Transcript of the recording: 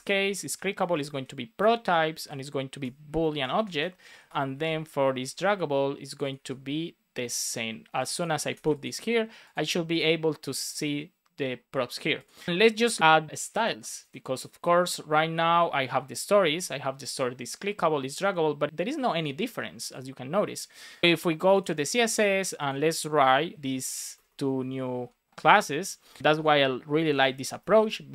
case is clickable is going to be protypes and it's going to be Boolean object. And then for this draggable is going to be the same. As soon as I put this here, I should be able to see the props here. And let's just add styles, because of course right now I have the stories. I have the story, this clickable, is draggable, but there is no any difference, as you can notice. If we go to the CSS and let's write these two new classes, that's why I really like this approach.